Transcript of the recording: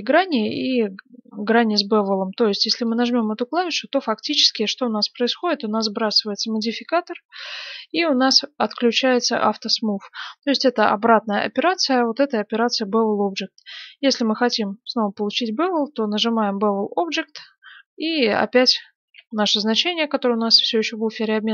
грани и грани с бевелом. То есть, если мы нажмем эту клавишу, то фактически что у нас происходит? У нас сбрасывается модификатор и у нас отключается автосмув. То есть, это обратная операция, вот эта операция bevel object. Если мы хотим снова получить bevel, то нажимаем bevel object и опять наше значение, которое у нас все еще в буфере обмена,